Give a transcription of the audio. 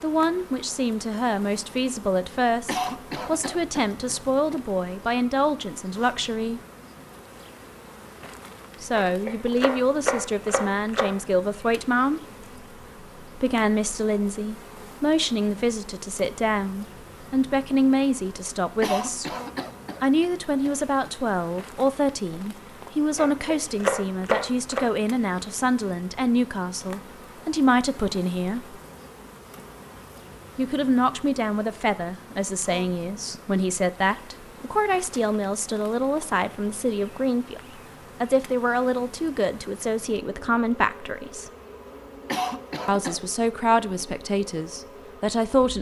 The one which seemed to her most feasible at first was to attempt to spoil the boy by indulgence and luxury. "So, you believe you're the sister of this man, James Gilverthwaite, ma'am?" began Mr. Lindsay, motioning the visitor to sit down, and beckoning Maisie to stop with us. "I knew that when he was about 12 or 13, he was on a coasting steamer that used to go in and out of Sunderland and Newcastle, and he might have put in here." "You could have knocked me down with a feather, as the saying is, when he said that." The Cordice steel mill stood a little aside from the city of Greenfield, as if they were a little too good to associate with common factories. "Houses were so crowded with spectators that I thought an